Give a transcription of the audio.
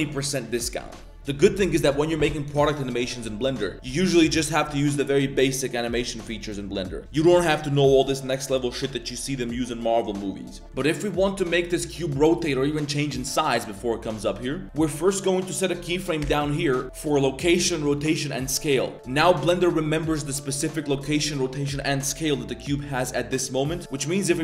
20% discount. The good thing is that when you're making product animations in Blender, you usually just have to use the very basic animation features in Blender. You don't have to know all this next level shit that you see them use in Marvel movies. But if we want to make this cube rotate or even change in size before it comes up here, we're first going to set a keyframe down here for location, rotation, and scale. Now Blender remembers the specific location, rotation, and scale that the cube has at this moment, which means if